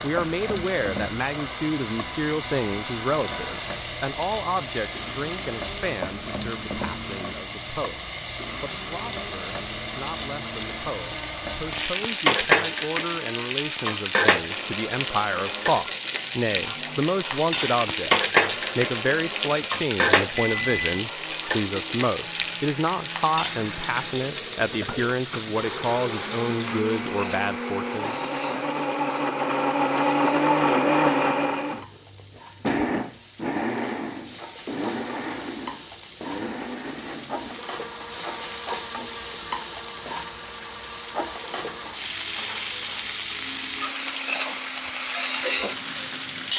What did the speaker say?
we are made aware that magnitude of material things is relative, and all objects shrink and expand to serve the passing of the poet. But the philosopher, not less than the poet, postpones the apparent order and relations of things to the empire of thought. Nay, the most wanted objects make a very slight change in the point of vision, please us most. It is not hot and passionate at the appearance of what it calls its own good or bad fortune.